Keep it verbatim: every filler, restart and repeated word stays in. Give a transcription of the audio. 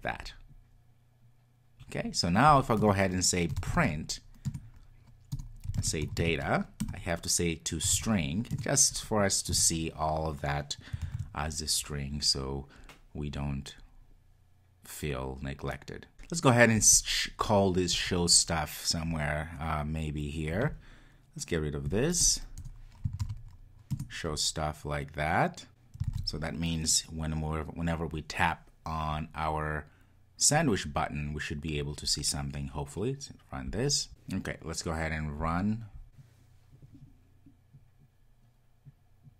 that. Okay, so now if I go ahead and say print, and say data, I have to say to string, just for us to see all of that as a string so we don't feel neglected. Let's go ahead and sh call this show stuff somewhere, uh, maybe here. Let's get rid of this. Show stuff like that. So that means whenever, whenever we tap on our sandwich button, we should be able to see something, hopefully. Let's run this. Okay, let's go ahead and run.